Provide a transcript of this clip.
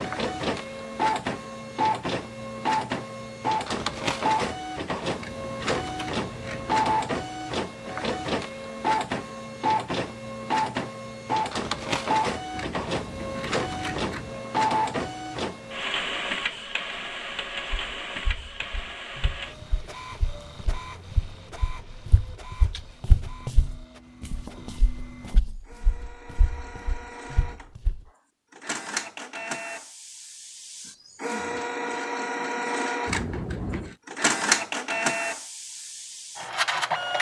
(no speech)